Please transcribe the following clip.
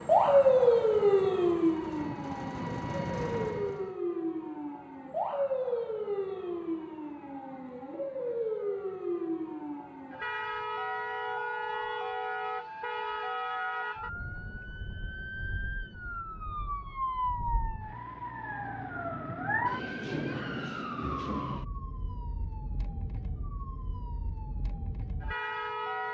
(no speech)